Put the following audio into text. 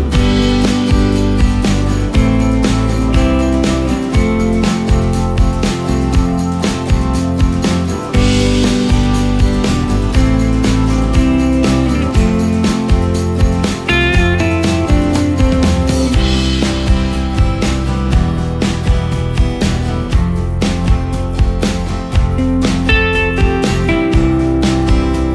(no speech)